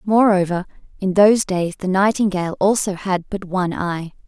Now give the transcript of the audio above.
Moreover, in those days the nightingale also had but one eye.